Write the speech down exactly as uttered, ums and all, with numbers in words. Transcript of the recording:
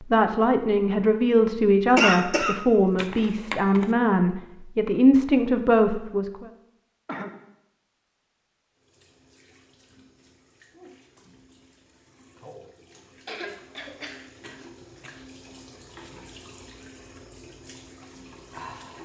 That lightning had revealed to each other the form of beast and man, yet the instinct of both was quelled.